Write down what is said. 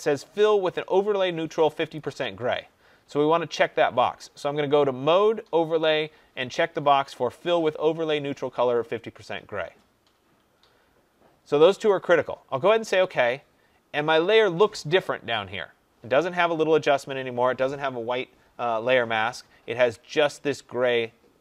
says fill with an overlay neutral 50% gray. So we want to check that box. So I'm going to go to Mode, Overlay, and check the box for fill with overlay neutral color of 50% gray. So those two are critical. I'll go ahead and say OK, and my layer looks different down here. It doesn't have a little adjustment anymore. It doesn't have a white layer mask. It has just this gray